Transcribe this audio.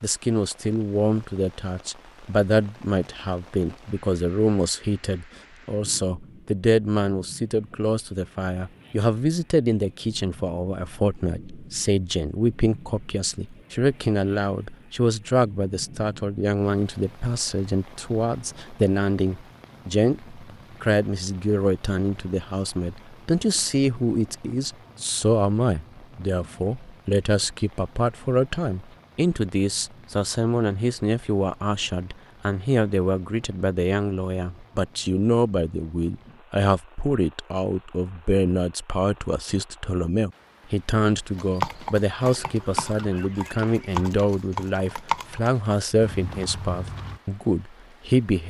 The skin was still warm to the touch, but that might have been because the room was heated. Also, the dead man was seated close to the fire. "You have visited in the kitchen for over a fortnight," said Jane, weeping copiously. Shrieking aloud, she was dragged by the startled young man into the passage and towards the landing. "Jane," cried Mrs. Gilroy, turning to the housemaid, "don't you see who it is?" "So am I. Therefore, let us keep apart for a time." Into this, Sir Simon and his nephew were ushered, and here they were greeted by the young lawyer. "But you know by the will, I have put it out of Bernard's power to assist Tolomeo." He turned to go, but the housekeeper, suddenly becoming endowed with life, flung herself in his path. "Good. He behaved